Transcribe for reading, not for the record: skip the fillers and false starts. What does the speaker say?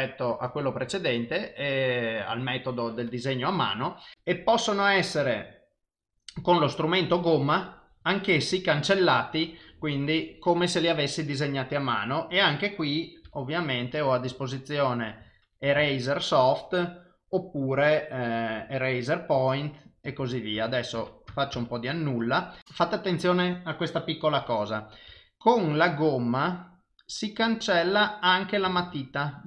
a quello precedente, al metodo del disegno a mano, e possono essere con lo strumento gomma anch'essi cancellati, quindi come se li avessi disegnati a mano. E anche qui ovviamente ho a disposizione Eraser Soft oppure Eraser Point e così via. Adesso faccio un po' di annulla. Fate attenzione a questa piccola cosa: con la gomma si cancella anche la matita,